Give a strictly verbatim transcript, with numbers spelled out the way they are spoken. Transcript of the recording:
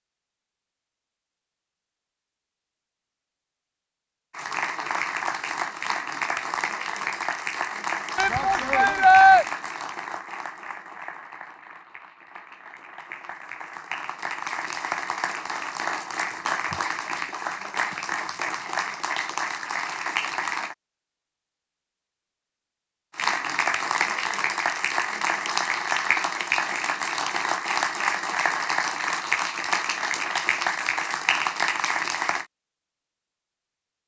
(no speech)